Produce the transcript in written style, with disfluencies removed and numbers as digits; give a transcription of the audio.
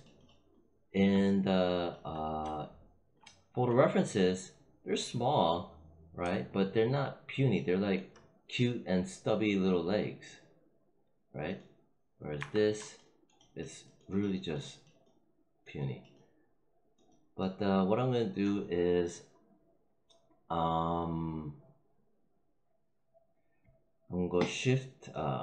in the photo references, they're small, right? But they're not puny. They're like cute and stubby little legs, right? Whereas this is really just puny. But what I'm going to do is I'm going to go shift